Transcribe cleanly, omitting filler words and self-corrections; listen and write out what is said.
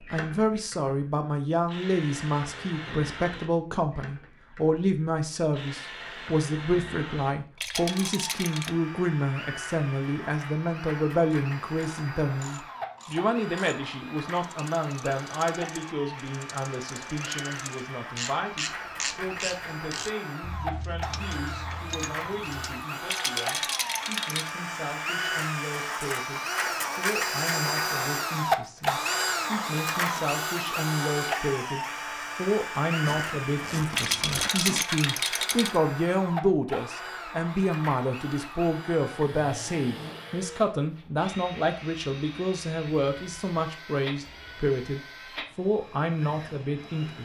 I'm very sorry, but my young ladies must keep respectable company, or leave my service, was the brief reply, for Mrs. King grew grimmer externally as the mental rebellion increased internally. Giovanni de' Medici was not among them either because being under suspicion he was not invited, or that entertaining different views he was unwilling to interfere, he makes himself and low-spirited, so I'm not a bit interesting. He makes me selfish and low-spirited, for I'm not a bit interesting. Mrs. King, think of your own daughters, and be a mother to this poor girl for their sake. Miss Cotton does not like Rachel because her work is so much praised, spirited, for I'm not a bit interested.